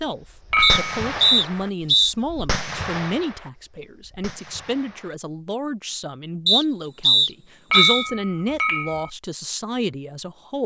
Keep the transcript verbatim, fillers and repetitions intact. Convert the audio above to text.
itself, the collection of money in small amounts from many taxpayers and its expenditure as a large sum in one locality results in a net loss to society as a whole.